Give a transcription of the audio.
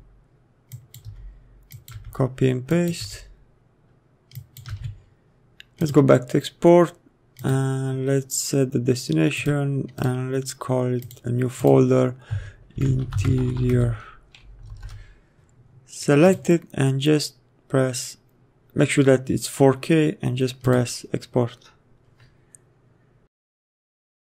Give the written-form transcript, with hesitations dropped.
Copy and paste. Let's go back to export and let's set the destination and let's call it a new folder, interior. Select it and just press, make sure that it's 4K and just press export.